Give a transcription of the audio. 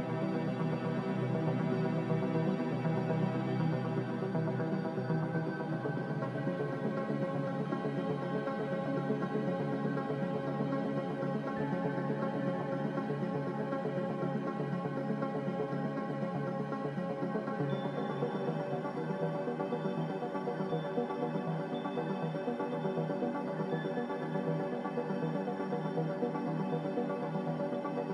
(no speech)